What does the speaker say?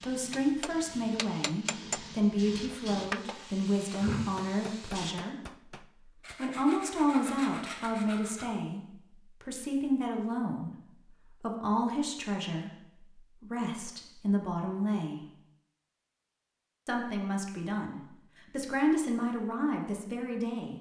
Though strength first made a way, then beauty flowed, then wisdom, honor, pleasure. When almost all is out, love made a stay, perceiving that alone, of all his treasure, rest in the bottom lay. Something must be done. This Grandison might arrive this very day.